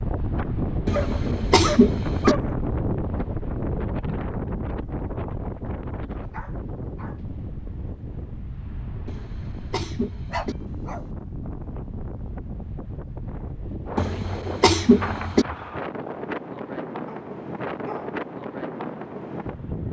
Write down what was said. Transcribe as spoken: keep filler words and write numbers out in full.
(no speech)